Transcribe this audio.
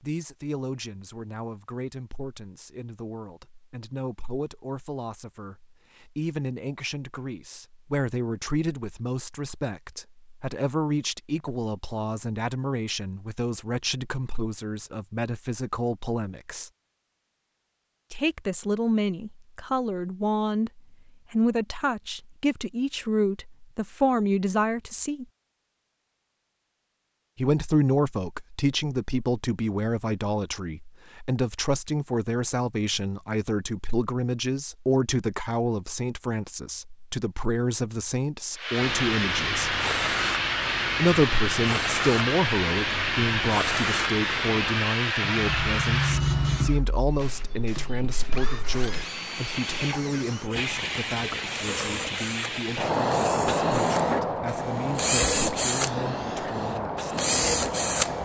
These theologians were now of great importance in the world, and no poet or philosopher, even in ancient Greece, where they were treated with most respect, had ever reached equal applause and admiration with those wretched composers of metaphysical polemics. Take this little many colored wand, and with a touch give to each root the form you desire to see. He went through Norfolk, teaching the people to beware of idolatry, and of trusting for their salvation either to pilgrimages or to the cowl of St. Francis, to the prayers of the saints or to images. Another person, still more heroic, being brought to the stake for denying the real presence, seemed almost in a transport of joy, and he tenderly embraced the fagots which were to be the instruments of his punishment, as the means of procuring him eternal rest.